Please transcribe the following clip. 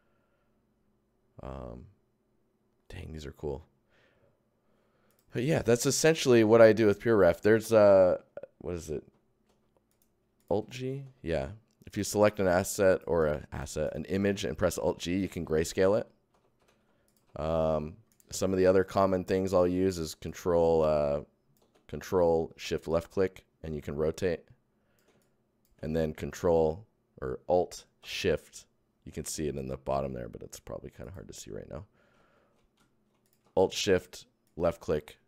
Dang, these are cool. But yeah, that's essentially what I do with PureRef. There's what is it? Alt-G? Yeah. If you select an asset or an image and press Alt-G, you can grayscale it. Some of the other common things I'll use is Control Shift left click, and you can rotate. And then Control or Alt Shift. You can see it in the bottom there, but it's probably kind of hard to see right now. Alt Shift left click